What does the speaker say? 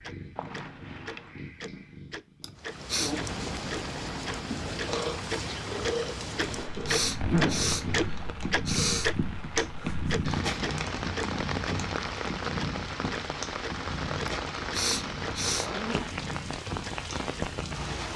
(no speech)